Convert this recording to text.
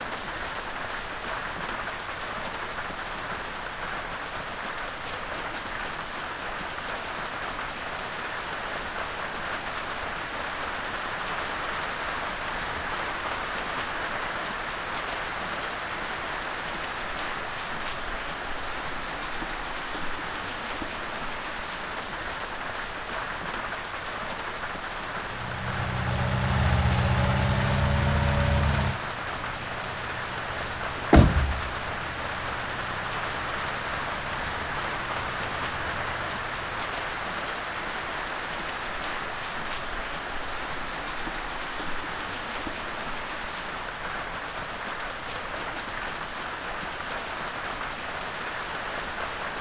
(no speech)